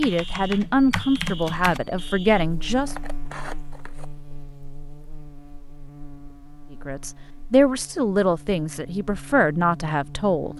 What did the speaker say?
Edith had an uncomfortable habit of forgetting just secrets. There were still little things that he preferred not to have told.